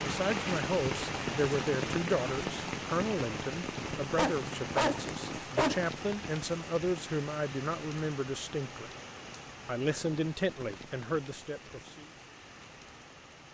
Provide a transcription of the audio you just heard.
Besides my host, there were their 2 daughters, Colonel Linton, a brother of Sir Francis, the chaplain, and some others whom I do not remember distinctly. I listened intently, and heard the step proceed.